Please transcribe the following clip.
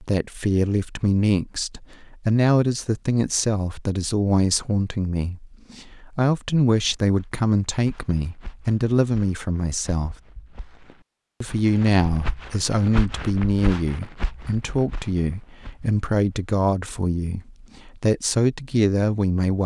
That fear left me next, and now it is the thing itself that is always haunting me. I often wish they would come and take me, and deliver me from myself. For you now is only to be near you, and talk to you, and pray to God for you, that so together we may